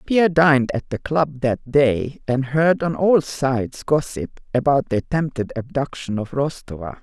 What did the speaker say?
Pierre dined at the club that day and heard on all sides gossip about the attempted abduction of Rostova.